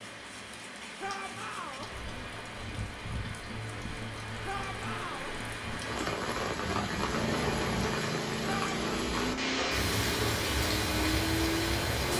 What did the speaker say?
(no speech)